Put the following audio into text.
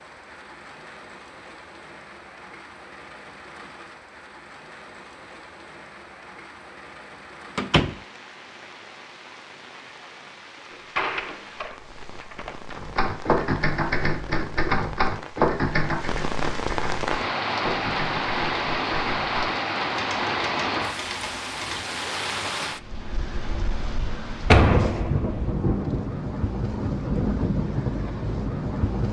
(no speech)